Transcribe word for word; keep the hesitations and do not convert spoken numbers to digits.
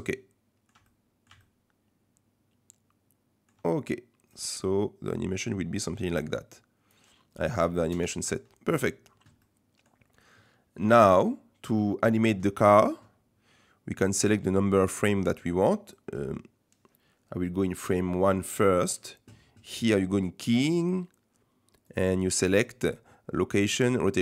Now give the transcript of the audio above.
Okay. Okay, so the animation will be something like that. I have the animation set. Perfect. Now, to animate the car, we can select the number of frames that we want. Um, I will go in frame one first. Here you go in keying, and you select location, rotation.